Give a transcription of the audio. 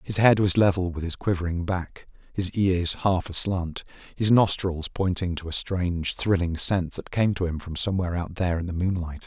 His head was level with his quivering back, his ears half aslant, his nostrils pointing to a strange, thrilling scent that came to him from somewhere out there in the moonlight.